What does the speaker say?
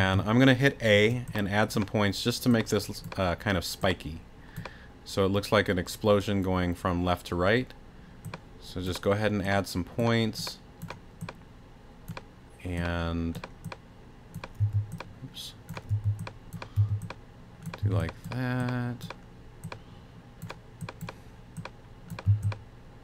And I'm going to hit A and add some points just to make this kind of spiky. So it looks like an explosion going from left to right. So just go ahead and add some points. And oops, do like that.